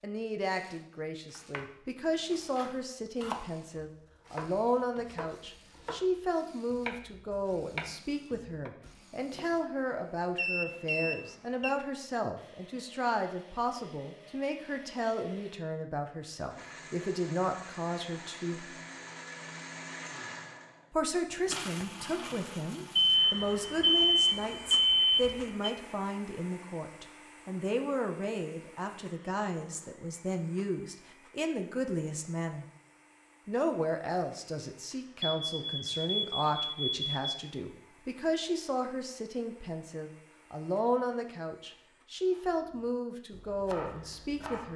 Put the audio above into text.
Enide acted graciously. Because she saw her sitting pensive, alone on the couch, she felt moved to go and speak with her and tell her about her affairs and about herself, and to strive, if possible, to make her tell in return about herself, if it did not cause her to. For Sir Tristram took with him the most goodliest knights that he might find in the court, and they were arrayed after the guise that was then used, in the goodliest manner. Nowhere else does it seek counsel concerning aught which it has to do. Because she saw her sitting pensive, alone on the couch, she felt moved to go and speak with her.